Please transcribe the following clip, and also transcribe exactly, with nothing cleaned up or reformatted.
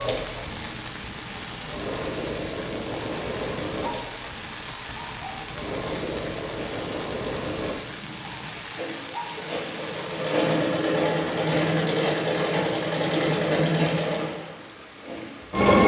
(no speech)